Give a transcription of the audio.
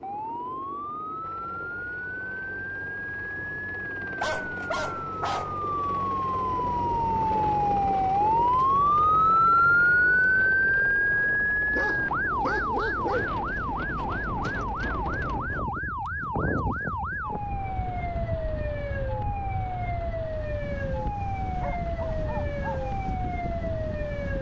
(no speech)